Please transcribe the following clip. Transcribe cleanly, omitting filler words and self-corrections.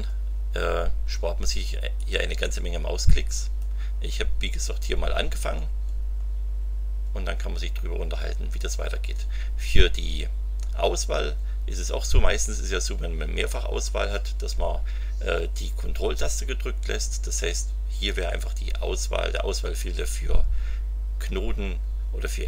spart man sich hier eine ganze Menge Mausklicks. Ich habe, wie gesagt, hier mal angefangen und dann kann man sich darüber unterhalten, wie das weitergeht. Für die Auswahl ist es auch so, meistens ist es ja so, wenn man Mehrfachauswahl hat, dass man die Kontrolltaste gedrückt lässt. Das heißt, hier wäre einfach die Auswahl, der Auswahlfilter für Knoten oder für